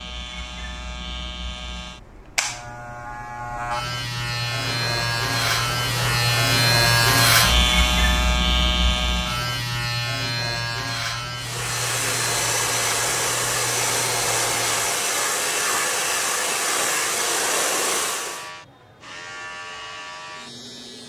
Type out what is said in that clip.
(no speech)